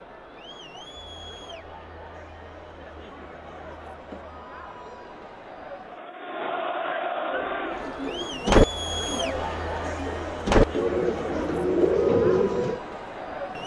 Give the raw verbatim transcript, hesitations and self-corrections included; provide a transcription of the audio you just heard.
(no speech)